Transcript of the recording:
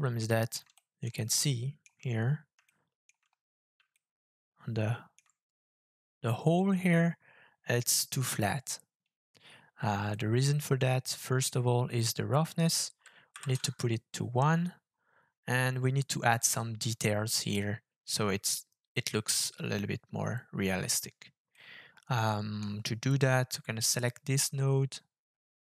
problem is that you can see here on the hole here, it's too flat. The reason for that, first of all, is the roughness. We need to put it to 1, and we need to add some details here so it looks a little bit more realistic. To do that, we're going to select this node,